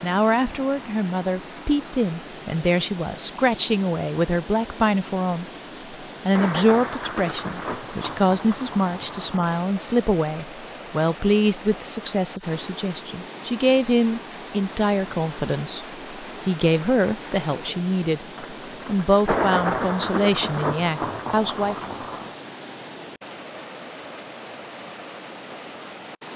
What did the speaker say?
An hour afterward her mother peeped in, and there she was, scratching away with her black pinafore on, and an absorbed expression which caused Mrs. March to smile and slip away, well pleased with the success of her suggestion. She gave him entire confidence. He gave her the help she needed, and both found consolation in the act. Housewife